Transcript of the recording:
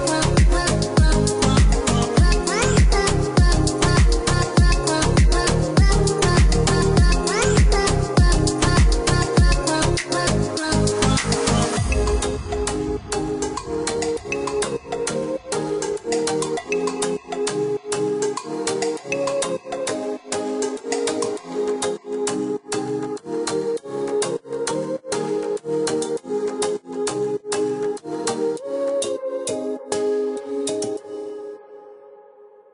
(no speech)